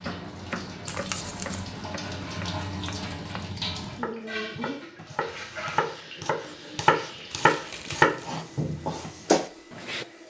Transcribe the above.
Mm.